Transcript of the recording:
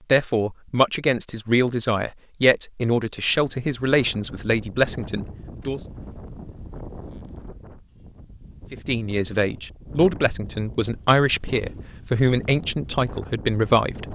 therefore, much against his real desire. Yet, in order to shelter his relations with Lady Blessington, Dawson, 15 years of age. Lord Blessington was an Irish peer for whom an ancient title had been revived.